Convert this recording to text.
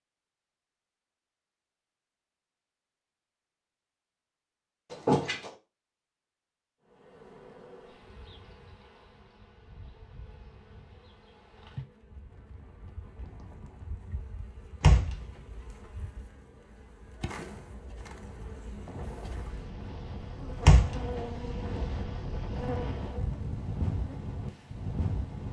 (no speech)